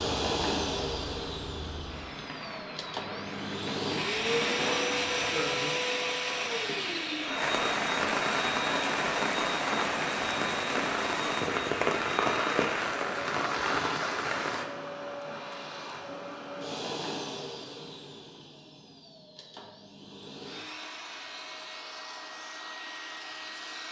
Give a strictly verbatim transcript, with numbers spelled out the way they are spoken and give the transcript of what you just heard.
(no speech)